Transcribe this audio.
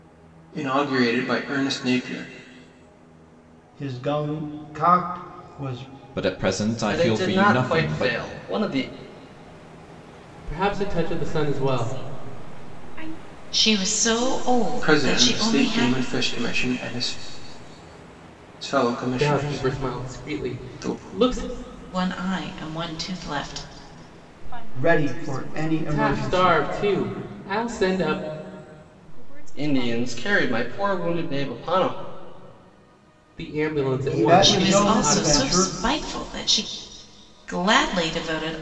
Inaugurated by Ernest Napier. His gun cocked was... But at present I feel for you nothing but... It did not quite fail. One of the... Perhaps a touch of the sun as well. She was so old President that she of the State Game and Fish Commission and his fellow commissioners. The housekeeper smiled discreetly. Looks... One eye and one tooth left. Ready for any emergency. Half-starved, too. I'll send up... Indians carried my poor wounded neighbor Pano. The ambulance at once. She was also so spiteful that she gladly devoted